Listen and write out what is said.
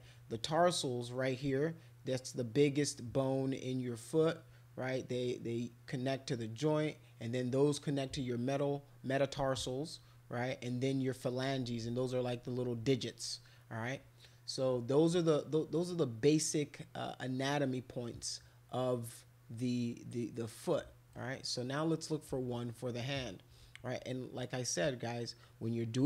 the tarsals right here. That's the biggest bone in your foot, right? They connect to the joint, and then those connect to your metatarsals, right? And then your phalanges, and those are like the little digits, all right? So those are the basic anatomy points of the foot, all right? So now let's look for one for the hand, right? And like I said, guys, when you're doing